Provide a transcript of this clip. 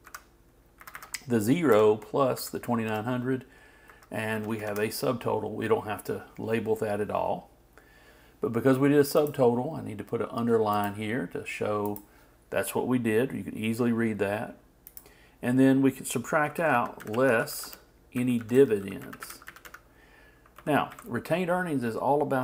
the 0 plus the 2,900, and we have a subtotal. We don't have to label that at all. But because we did a subtotal, I need to put an underline here to show that's what we did. You can easily read that. And then we can subtract out less any dividends. Now, retained earnings is all about